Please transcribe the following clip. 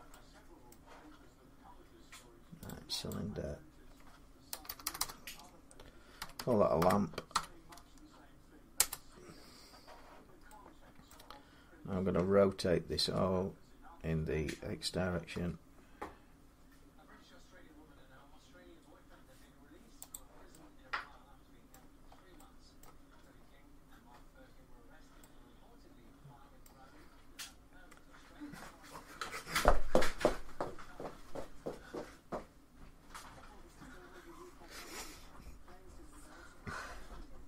Right, cylinder. Call that a lamp. I'm going to rotate this all in the X direction.